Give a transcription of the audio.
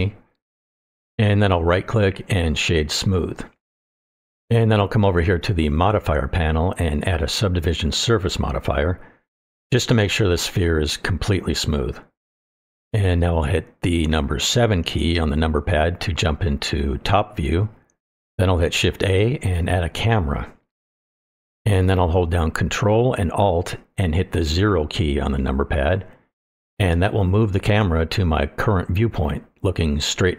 and then I'll right click and shade smooth. And then I'll come over here to the modifier panel and add a subdivision surface modifier just to make sure the sphere is completely smooth. And now I'll hit the number 7 key on the number pad to jump into top view. Then I'll hit Shift A and add a camera. And then I'll hold down Control and Alt and hit the 0 key on the number pad. And that will move the camera to my current viewpoint, looking straight